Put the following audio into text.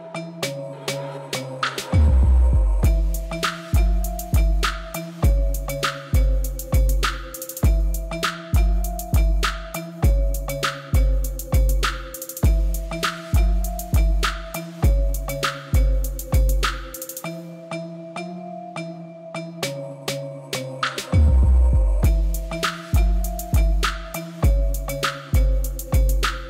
(no speech)